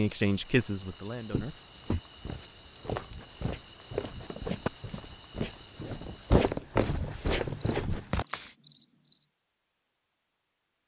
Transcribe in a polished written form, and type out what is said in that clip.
exchange kisses with the landowner.